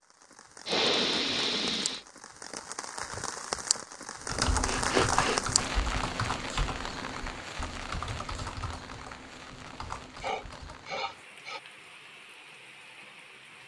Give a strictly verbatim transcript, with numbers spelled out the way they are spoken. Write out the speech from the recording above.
(no speech)